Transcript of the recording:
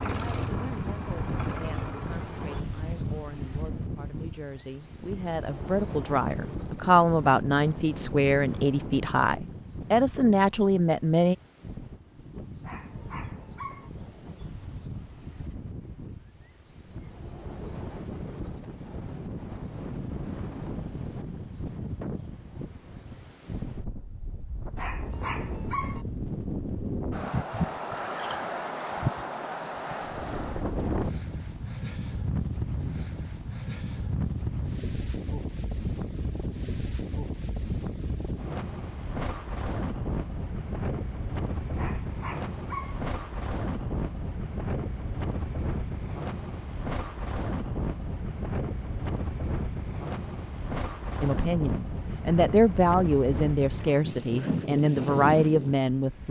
When my mental exam was concentrated in iron ore in the northern part of New Jersey, we had a vertical dryer, a column about 9 feet square and 80 feet high. Edison naturally met many opinion, and that their value is in their scarcity and in the variety of men with